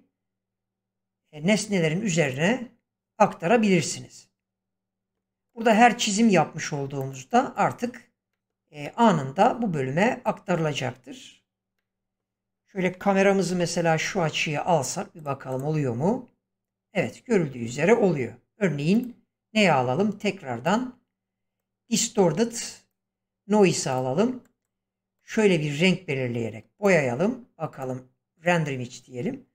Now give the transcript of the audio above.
nesnelerin üzerine aktarabilirsiniz. Burada her çizim yapmış olduğumuzda artık anında bu bölüme aktarılacaktır. Şöyle kameramızı mesela şu açıya alsak bir bakalım oluyor mu? Evet, görüldüğü üzere oluyor. Örneğin neye alalım? Tekrardan distorted noise'ı alalım. Şöyle bir renk belirleyerek boyayalım. Bakalım render image diyelim.